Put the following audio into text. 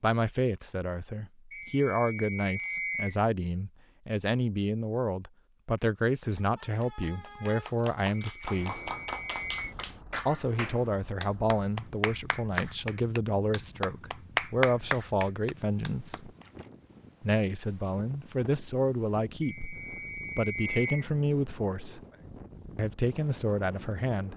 "By my faith," said Arthur, "here are good knights, as I deem, as any be in the world, but their grace is not to help you, wherefore I am displeased." Also he told Arthur how Balin, the worshipful knight, shall give the dolorous stroke, whereof shall fall great vengeance. "Nay," said Balin, "for this sword will I keep, but it be taken from me with force." I have taken the sword out of her hand,